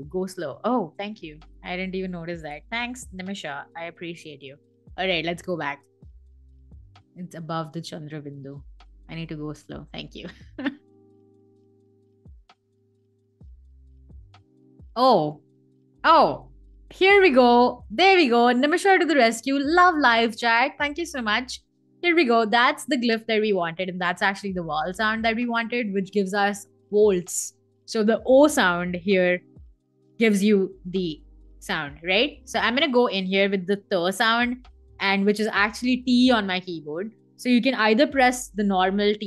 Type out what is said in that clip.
Go slow. Oh, thank you. I didn't even notice that. Thanks, Nimisha. I appreciate you. All right, let's go back. It's above the Chandra Bindu. I need to go slow. Thank you. Oh, here we go. There we go. Nimisha to the rescue. Love live chat. Thank you so much. Here we go. That's the glyph that we wanted. And that's actually the vowel sound that we wanted, which gives us volts. So the O sound here gives you the sound, right? So I'm going to go in here with the th sound, and which is actually T on my keyboard. So you can either press the normal T